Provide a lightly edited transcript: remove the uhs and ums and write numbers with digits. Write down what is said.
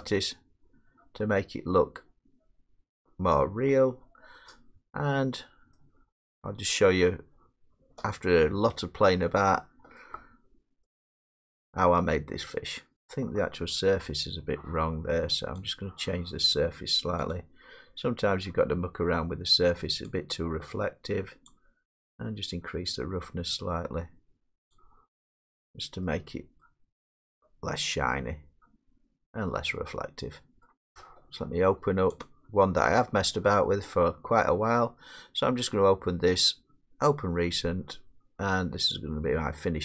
to make it look more real, and I'll just show you after a lot of playing about how I made this fish. I think the actual surface is a bit wrong there, so I'm just going to change the surface slightly. Sometimes you've got to muck around with the surface, a bit too reflective, and just increase the roughness slightly just to make it less shiny and less reflective. So let me open up one that I have messed about with for quite a while, so I'm just going to open this, open recent, and this is going to be my finish